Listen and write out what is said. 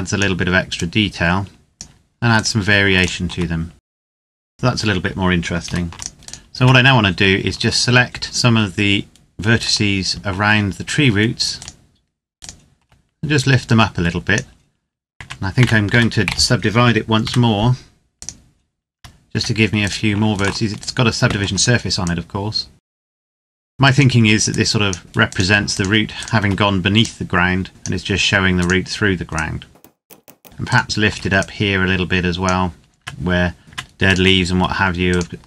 adds a little bit of extra detail and adds some variation to them. So that's a little bit more interesting. So what I now want to do is just select some of the vertices around the tree roots and just lift them up a little bit. And I think I'm going to subdivide it once more just to give me a few more vertices. It's got a subdivision surface on it, of course. My thinking is that this sort of represents the root having gone beneath the ground and it's just showing the root through the ground. And perhaps lift it up here a little bit as well, where dead leaves and what have you have